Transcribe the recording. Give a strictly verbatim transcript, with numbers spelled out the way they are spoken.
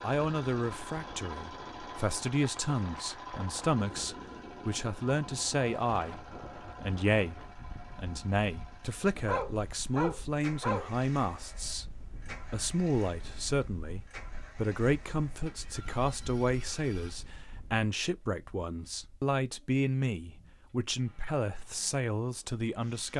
I honour the refractory, fastidious tongues and stomachs, which hath learnt to say aye, and yea, and nay, to flicker like small flames on high masts, a small light certainly, but a great comfort to cast-away sailors and shipwrecked ones. Light be in me, which impelleth sails to the under sky.